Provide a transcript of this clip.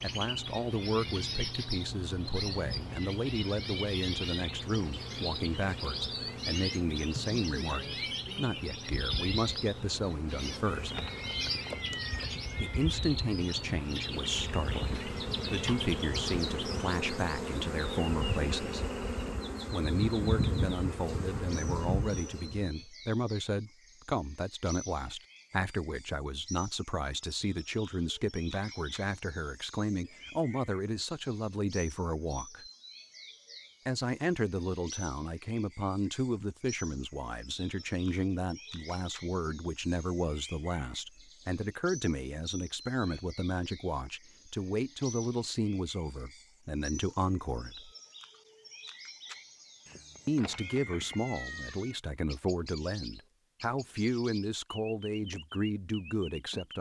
At last, all the work was picked to pieces and put away, and the lady led the way into the next room, walking backwards, and making the insane remark, "Not yet, dear. We must get the sewing done first." The instantaneous change was startling. The two figures seemed to flash back into their former places. When the needlework had been unfolded and they were all ready to begin, their mother said, "Come, that's done at last." After which I was not surprised to see the children skipping backwards after her, exclaiming, "Oh, Mother, it is such a lovely day for a walk." As I entered the little town, I came upon two of the fishermen's wives interchanging that last word which never was the last, and it occurred to me as an experiment with the magic watch to wait till the little scene was over and then to encore it. Means to give are small, at least I can afford to lend. How few in this cold age of greed do good except